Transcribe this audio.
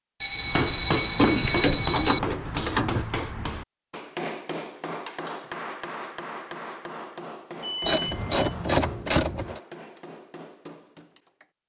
(no speech)